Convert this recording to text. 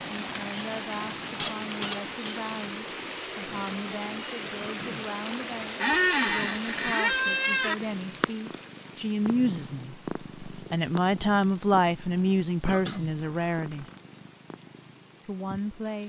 and turned our backs upon the wretched valley, upon the bank that gorges round about, going across it without any speech. She amuses me, and at my time of life an amusing person is a rarity. To one place